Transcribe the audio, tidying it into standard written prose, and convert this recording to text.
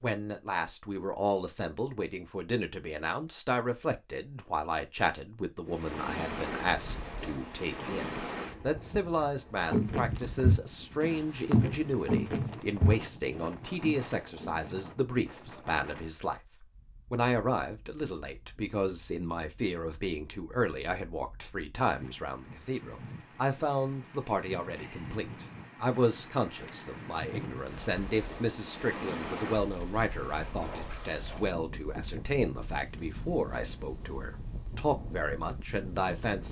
When at last we were all assembled waiting for dinner to be announced, I reflected, while I chatted with the woman I had been asked to take in, that civilized man practices a strange ingenuity in wasting on tedious exercises the brief span of his life. When I arrived a little late, because in my fear of being too early I had walked 3 times round the cathedral, I found the party already complete. I was conscious of my ignorance, and if Mrs. Strickland was a well-known writer, I thought it as well to ascertain the fact before I spoke to her. Talked very much, and I fancied